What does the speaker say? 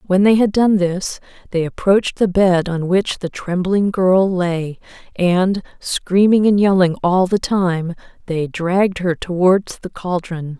When they had done this, they approached the bed on which the trembling girl lay, and, screaming and yelling all the time, they dragged her towards the cauldron.